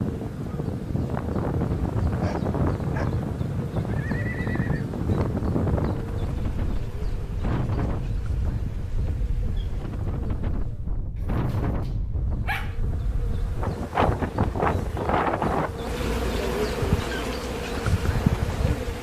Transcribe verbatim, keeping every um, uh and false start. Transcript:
(no speech)